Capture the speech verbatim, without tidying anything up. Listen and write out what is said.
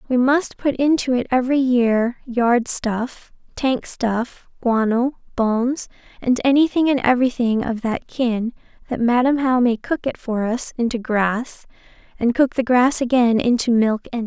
We must put into it every year yard stuff, tank stuff, guano, bones, and anything and everything of that kin, that Madam How may cook it for us into grass, and cook the grass again into milk and